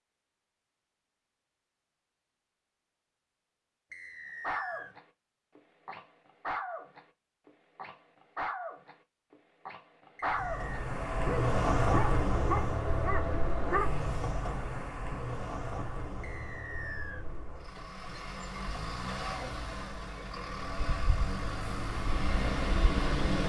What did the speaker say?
(no speech)